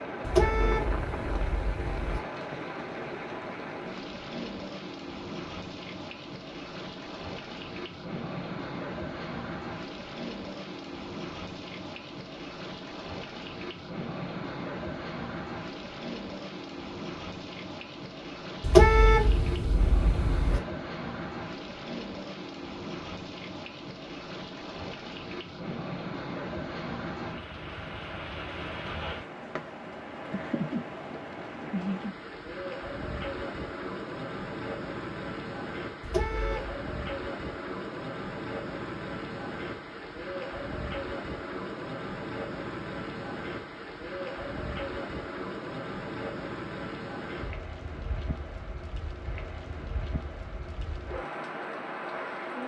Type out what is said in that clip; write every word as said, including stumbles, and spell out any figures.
(no speech)